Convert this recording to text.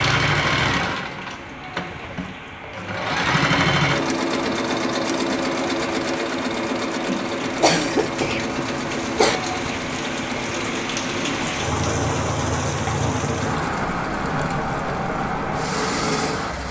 (no speech)